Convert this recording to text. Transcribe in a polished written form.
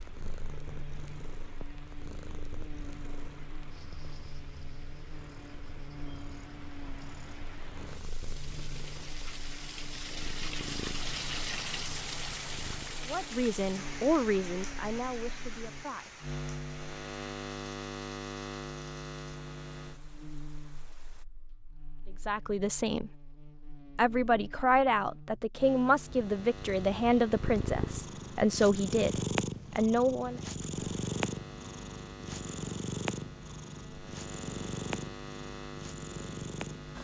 What reason or reasons I now wish to be a fry? Exactly the same. Everybody cried out that the king must give the victor the hand of the princess, and so he did, and no one...